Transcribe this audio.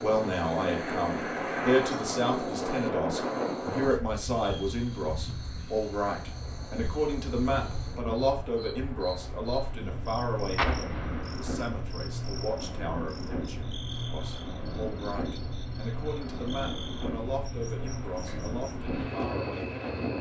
Well now I had come. There to the south was Tenedos, and here at my side was Imbros. All right, and according to the map, but aloft over Imbros, aloft in a faraway heaven, was Samothrace, the watchtower of Neptune. All right, and according to the map, but aloft over Imbros, aloft in a faraway heaven,